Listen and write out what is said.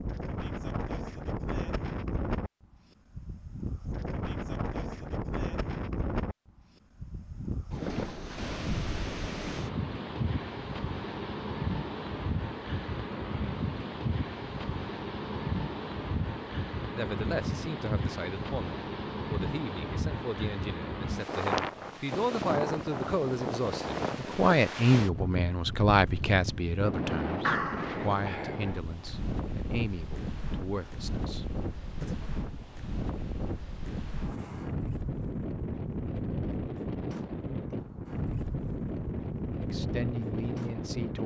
Nevertheless, he seemed to have decided upon one. For that evening he sent for the engineer and said to him, "Feed all the fires until the coal is exhausted." The quiet, amiable man was Calliope Catesby at other times. Quiet to indolence, and amiable to worthlessness. Extending leniency to